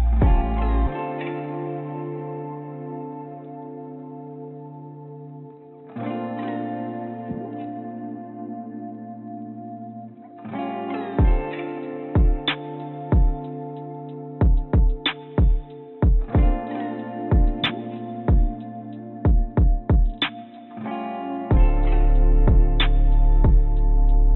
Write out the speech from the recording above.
(no speech)